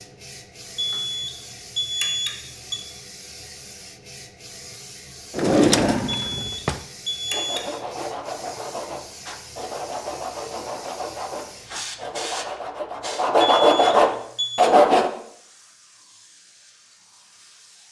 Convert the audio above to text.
(no speech)